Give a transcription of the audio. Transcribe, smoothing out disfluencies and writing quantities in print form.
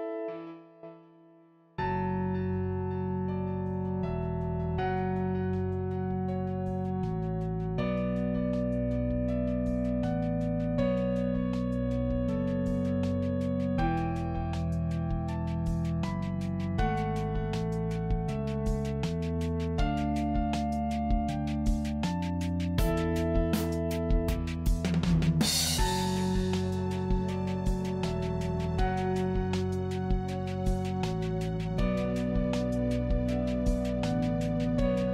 (no speech)